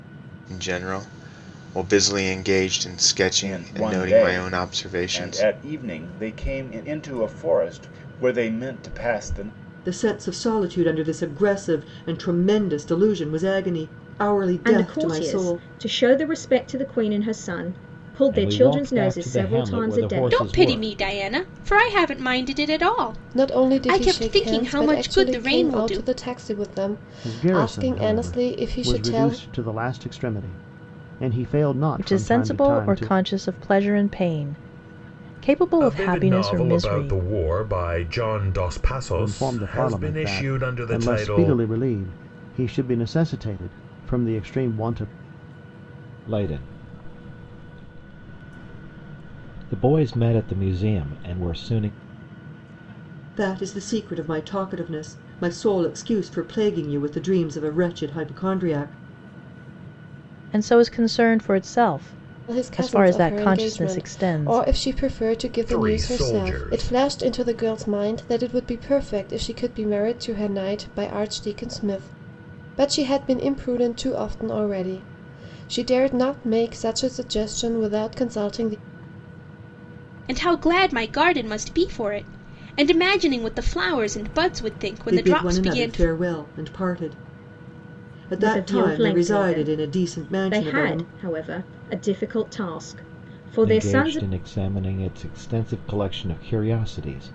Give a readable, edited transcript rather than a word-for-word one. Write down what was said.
in general, while busily engaged in sketching and noting my own observations. And at evening they came into a forest where they meant to pass the night. The sense of solitude under this aggressive and tremendous delusion was agony, hourly death to my soul. To show their respect to the Queen and her son, pulled their children's noses several times a day. Don't pity me, Diana, for I haven't minded it at all. Not only did he shake hands, how much good the rain will do. To the taxi with them, asking earnestly if he should tell. To the last extremity, and he failed not. Which is sensible or conscious of pleasure and pain, capable of happiness or misery. A novel about the war by John Dos Passos has been issued under the title. Speedily relieved, he should be necessitated from the extreme want of. Leyden. The boys met at the museum and were soon. That is the secret of my talkativeness, my sole excuse for plaguing you with the dreams of a wretched hypochondriac. And so is concerned for itself, as far as that consciousness extends. Or if she preferred to give the news herself. It flashed into the girl's mind that it would be perfect if she could be married to her knight by Archdeacon Smith. But she had been imprudent too often already. She dared not make such a suggestion without consulting the... And how glad my garden must be for it, and imagining what the flowers and buds would think when the drops began to... farewell and parted. At that time they resided in a decent mansion. They had, however, a difficult task, for their sons... Engaged in examining its extensive collection of curiosities,